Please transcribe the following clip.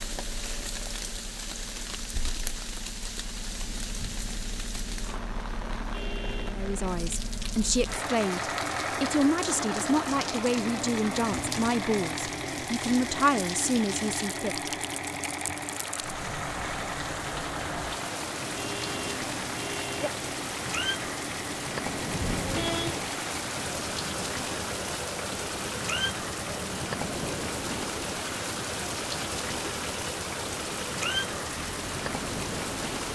Mary's eyes, and she explained, "If your Majesty does not like the way we do and dance at my balls, you can retire as soon as you see fit."